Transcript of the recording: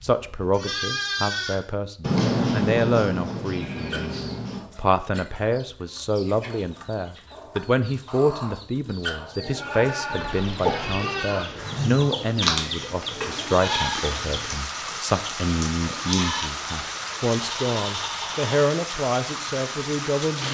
Such prerogatives have fair persons, and they alone are free from danger. Parthenopaeus was so lovely and fair, that when he fought in the Theban wars, if his face had been by chance bare, no enemy would offer to strike him or hurt him. Such a unique unity. Once gone, the heron applies itself with redoubled